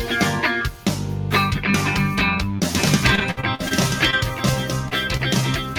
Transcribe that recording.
(no speech)